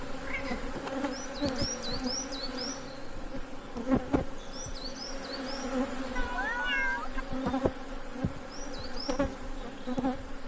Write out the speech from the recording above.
(no speech)